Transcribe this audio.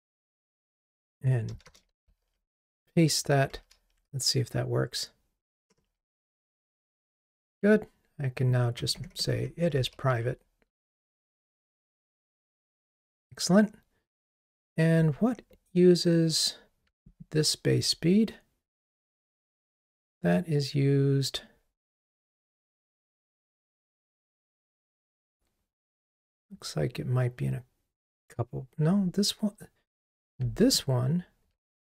and paste that. Let's see if that works. Good. I can now just say it is private. Excellent. And what uses this base speed? That is used looks like it might be in a couple. No, this one